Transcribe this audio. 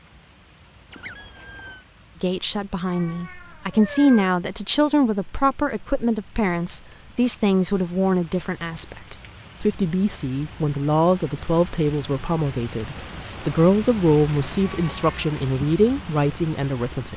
Gate shut behind me. I can see now that to children with the proper equipment of parents, these things would have worn a different aspect. 50 BC, when the laws of the 12 tables were promulgated, the girls of Rome received instruction in reading, writing, and arithmetic.